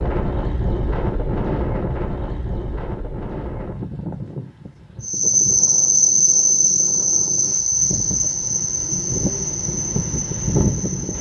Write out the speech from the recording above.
(no speech)